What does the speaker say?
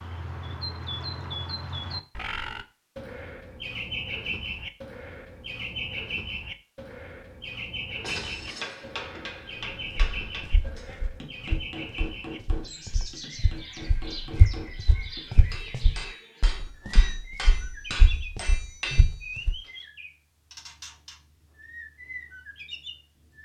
(no speech)